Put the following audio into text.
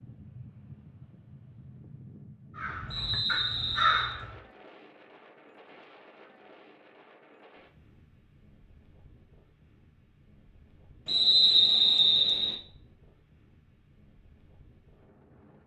(no speech)